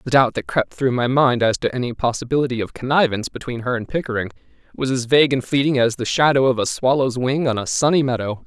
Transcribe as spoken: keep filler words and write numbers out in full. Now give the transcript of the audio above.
The doubt that crept through my mind as to any possibility of connivance between her and Pickering was as vague and fleeting as the shadow of a swallow's wing on a sunny meadow.